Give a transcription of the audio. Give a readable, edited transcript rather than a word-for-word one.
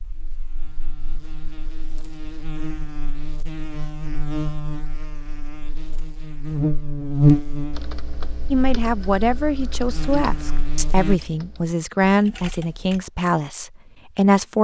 He might have whatever he chose to ask. Everything was as grand as in a king's palace, and as for